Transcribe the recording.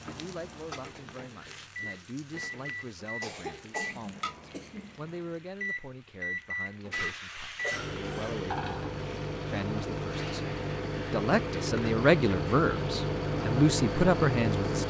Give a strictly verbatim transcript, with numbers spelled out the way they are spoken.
I do like Lord Lupton very much, and I do dislike Griselda Grantham awfully. When they were again in the pony carriage behind the impatient pup, well away from the Fanny was the first to speak. Delectus and the irregular verbs, and Lucy put up her hands with a